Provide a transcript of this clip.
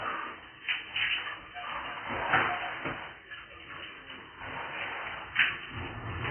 (no speech)